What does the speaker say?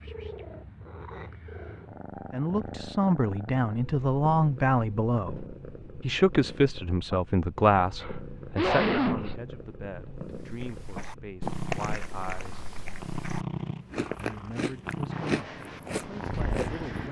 and looked somberly down into the long valley below. He shook his fist at himself in the glass and sat down on the edge of the bed to dream for a space with wide eyes. He remembered it was gone.